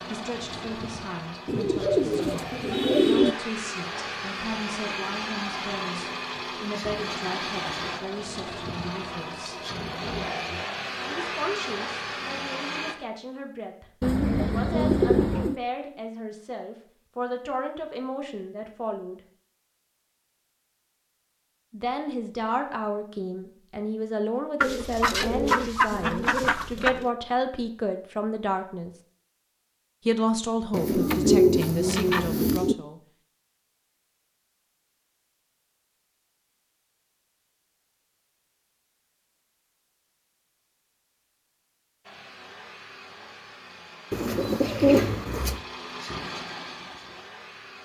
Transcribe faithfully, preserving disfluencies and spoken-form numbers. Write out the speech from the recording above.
He stretched forth his hand and touched his stomach, rolled to his seat, and Karen sat lying on his bones in a bed of dry heather, very soft under her face. She was conscious that Rosie was catching her breath, but was as unprepared as herself for the torrent of emotion that followed. Then his dark hour came, and he was alone with himself and his desire to get what help he could from the darkness. He had lost all hope of detecting the secret of the grotto.